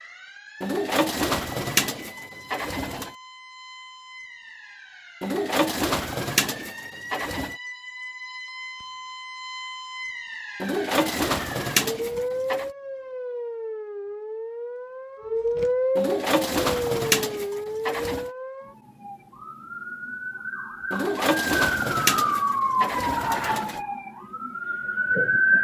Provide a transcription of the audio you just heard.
(no speech)